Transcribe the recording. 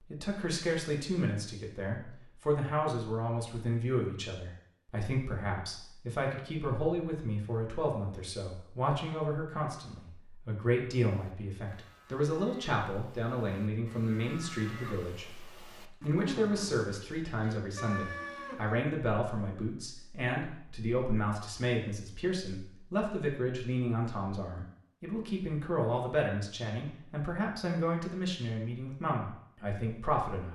It took her scarcely 2 minutes to get there, for the houses were almost within view of each other. I think perhaps, if I could keep her wholly with me for a 12-month or so, watching over her constantly, a great deal might be effected. There was a little chapel down a lane leading from the main street of the village, in which there was service 3 times every Sunday. I rang the bell for my boots, and, to the open-mouthed dismay of Mrs. Pearson, left the vicarage leaning on Tom's arm. It will keep in curl all the better, Miss Channing, and perhaps I'm going to the missionary meeting with Mamma. I think profit enough.